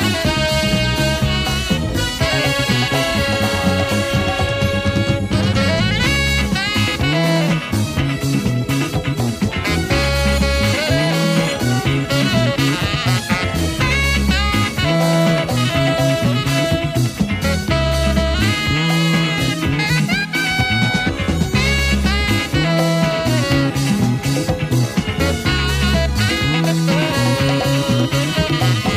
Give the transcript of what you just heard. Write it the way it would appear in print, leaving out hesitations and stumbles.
(no speech)